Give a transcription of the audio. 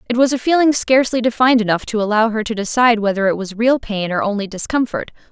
It was a feeling scarcely defined enough to allow her to decide whether it was real pain or only discomfort,